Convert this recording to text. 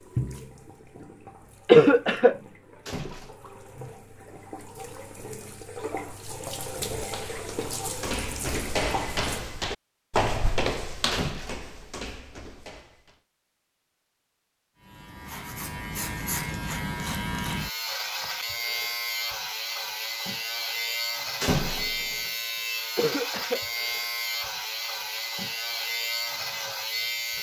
(no speech)